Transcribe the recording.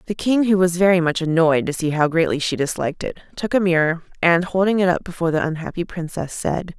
The king, who was very much annoyed to see how greatly she disliked it, took a mirror and, holding it up before the unhappy princess, said,